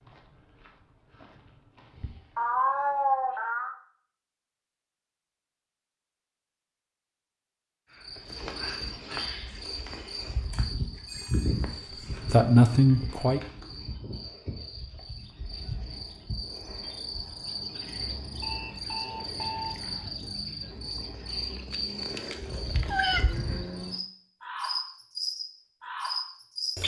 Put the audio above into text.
Is that nothing quite?